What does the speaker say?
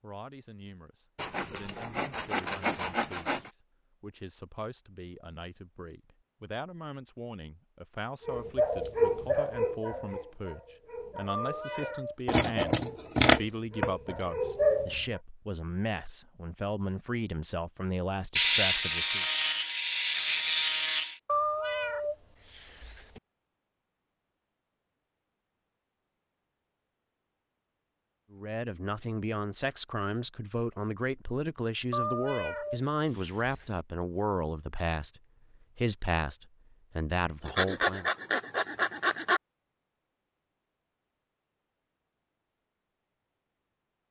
Varieties are numerous, but in England there is only one species, which is supposed to be a native breed. Without a moment's warning, a fowl so afflicted will totter and fall from its perch, and unless assistance be at hand, speedily give up the ghost. The ship was a mess when Feldman freed himself from the elastic straps of the suit. Who read of nothing beyond sex crimes could vote on the great political issues of the world. His mind was wrapped up in a whirl of the past, his past, and that of the whole planet.